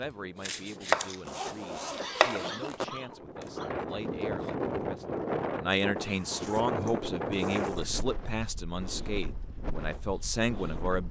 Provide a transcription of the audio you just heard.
whatever he might be able to do in a freeze, he had no chance with this light air like the Grizzly, and I entertained strong hopes of being able to slip past him unscathed when I felt sanguine of our